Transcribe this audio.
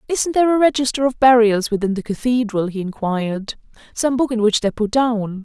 "Isn't there a register of burials within the cathedral?" he inquired. "Some book in which they're put down?"